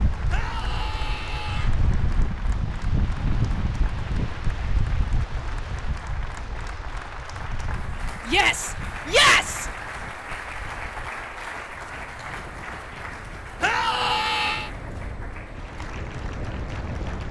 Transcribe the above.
Yes! Yes!